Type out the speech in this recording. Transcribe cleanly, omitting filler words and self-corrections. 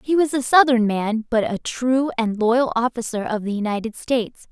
He was a Southern man, but a true and loyal officer of the United States.